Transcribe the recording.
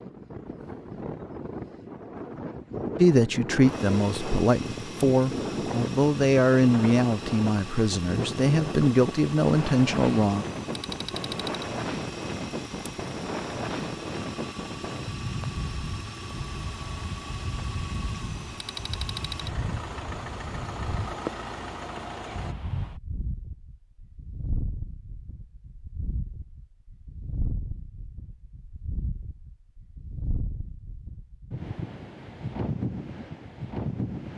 See that you treat them most politely, for, although they are in reality my prisoners, they have been guilty of no intentional wrong.